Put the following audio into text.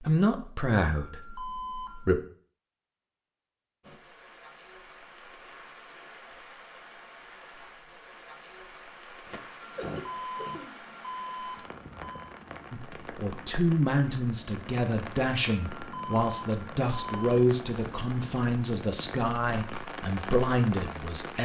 I'm not proud. Or two mountains together dashing, whilst the dust rose to the confines of the sky, and blinded was